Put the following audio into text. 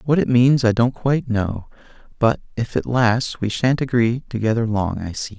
What it means I don't quite know, but if it lasts we shan't agree together long, I see.